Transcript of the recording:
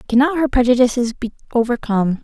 Cannot her prejudices be overcome?